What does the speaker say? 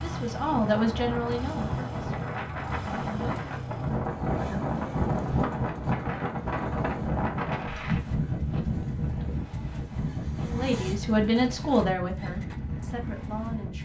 This was all that was generally known for history. The ladies who had been at school there with her, separate lawn and